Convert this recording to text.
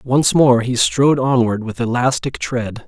Once more he strode onward with elastic tread.